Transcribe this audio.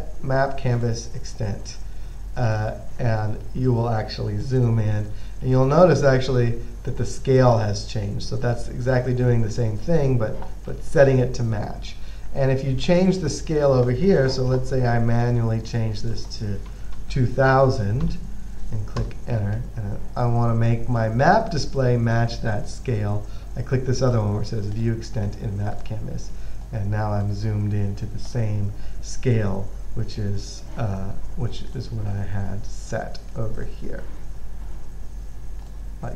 map canvas extent, and you will actually zoom in, and you'll notice actually that the scale has changed. So that's exactly doing the same thing, but setting it to match. And if you change the scale over here, so let's say I manually change this to 2000 and click enter, and I want to make my map display match that scale. I click this other one where it says view extent in map canvas, and now I'm zoomed in to the same scale, which is what I had set over here.